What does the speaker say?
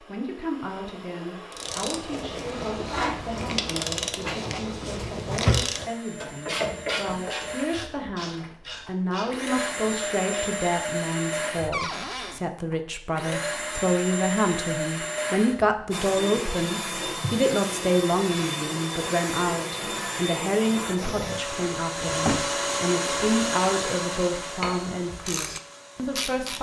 When you come out again, I will teach you how to set the handle, which is useful for almost everything. So here's the hand, and now you must go straight to Dead Man's Hall, said the rich brother, throwing the hand to him. When he got the door open, he did not stay long in the room, but ran out, and the herrings and pottage came after him, and it skimmed out over both farm and field. The first